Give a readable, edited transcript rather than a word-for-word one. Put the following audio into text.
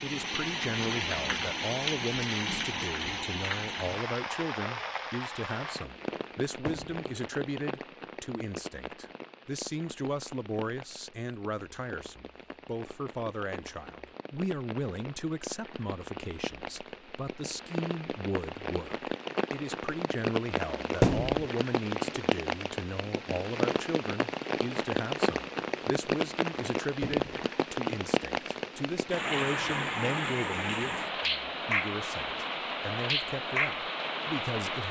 It is pretty generally held that all a woman needs to do to know all about children is to have some. This wisdom is attributed to instinct. This seems to us laborious and rather tiresome, both for father and child. We are willing to accept modifications, but the scheme would work. It is pretty generally held that all a woman needs to do to know all about children is to have some. This wisdom is attributed to instinct. To this declaration, men gave immediate, eager assent, and they have kept it up, because it